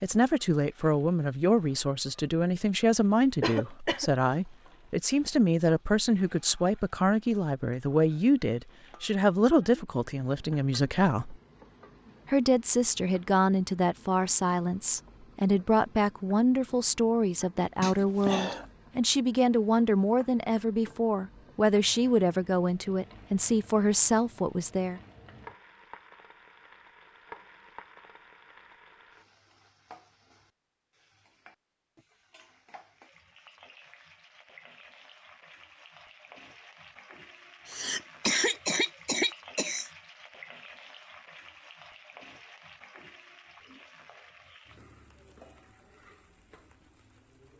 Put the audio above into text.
"It's never too late for a woman of your resources to do anything she has a mind to do," said I. "It seems to me that a person who could swipe a Carnegie library the way you did should have little difficulty in lifting a musicale." Her dead sister had gone into that far silence and had brought back wonderful stories of that outer world, and she began to wonder more than ever before whether she would ever go into it and see for herself what was there.